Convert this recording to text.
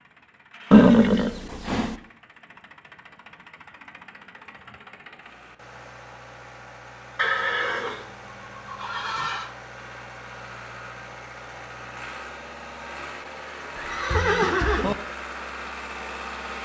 (no speech)